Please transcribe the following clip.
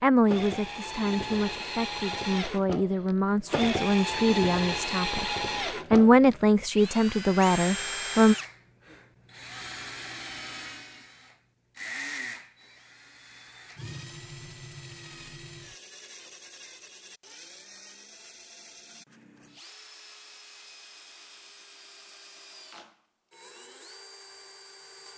Emily was at this time too much affected to employ either remonstrance or entreaty on this topic, and when at length she attempted the latter, her